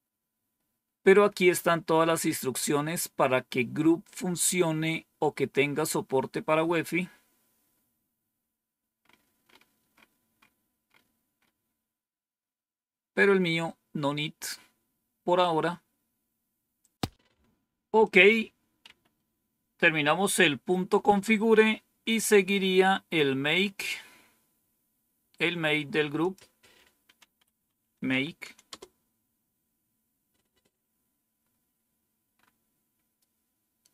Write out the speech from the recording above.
Pero aquí están todas las instrucciones para que Group funcione o que tenga soporte para Wi-Fi. Pero el mío no need por ahora. Ok. Terminamos el punto configure y seguiría el make del group. Make.